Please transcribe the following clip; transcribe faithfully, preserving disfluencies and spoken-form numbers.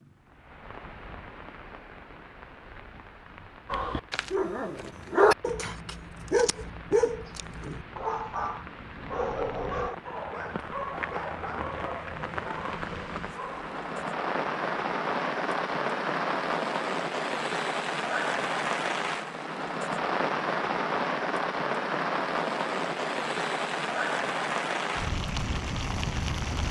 (no speech)